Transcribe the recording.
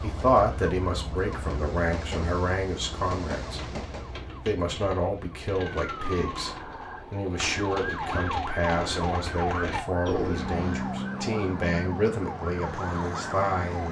He thought that he must break from the ranks and harangue his comrades. They must not all be killed like pigs, and he was sure it would come to pass unless they were informed of his dangers. Team banged rhythmically upon his thigh and